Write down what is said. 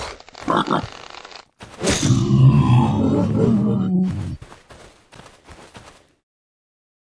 (no speech)